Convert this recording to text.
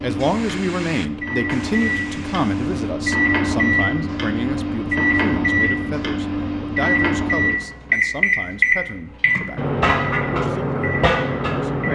As long as we remained, they continued to come and visit us, sometimes bringing us beautiful plumes made of feathers of diverse colors, and sometimes petun tobacco, which is a